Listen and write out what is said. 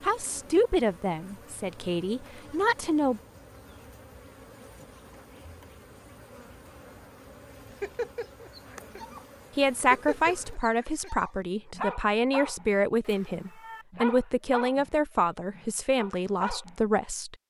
How stupid of them, said Katie, not to know. He had sacrificed part of his property to the pioneer spirit within him, and with the killing of their father, his family lost the rest.